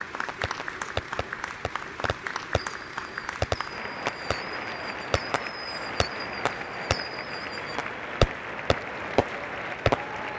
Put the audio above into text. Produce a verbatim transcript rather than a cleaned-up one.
(no speech)